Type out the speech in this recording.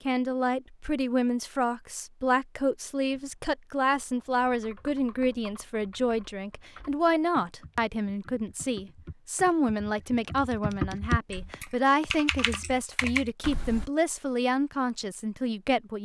candlelight, pretty women's frocks, black coat sleeves, cut glass and flowers are good ingredients for a joy drink, and why not? Eyed him and couldn't see. Some women like to make other women unhappy, but I think it is best for you to keep them blissfully unconscious until you get what you